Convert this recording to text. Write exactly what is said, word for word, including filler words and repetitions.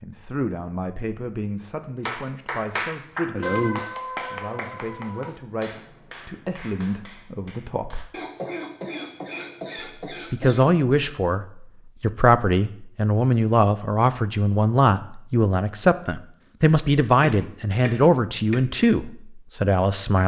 and threw down my paper, being suddenly quenched by so good a load, as I was debating whether to write to Ethelind over the top. Because all you wish for, your property, and a woman you love, are offered you in one lot, you will not accept them. They must be divided and handed over to you in two, said Alice, smiling.